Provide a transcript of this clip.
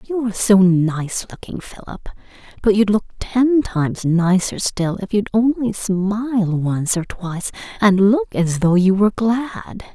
You are so nice-looking, Philip, but you'd look 10 times nicer still if you'd only smile once or twice and look as though you were glad.